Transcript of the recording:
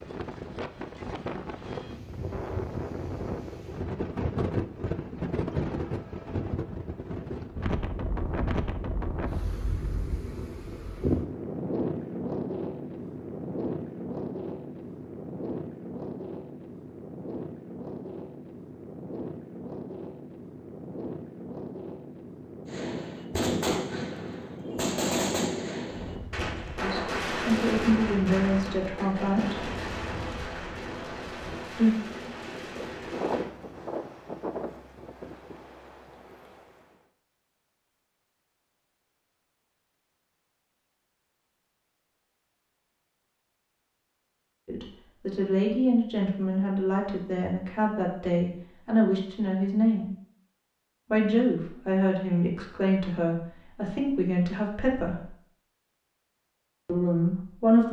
Step compound. That a lady and a gentleman had alighted there in a cab that day, and I wished to know his name. "By Jove!" I heard him exclaim to her, "I think we're going to have pepper." Room, one of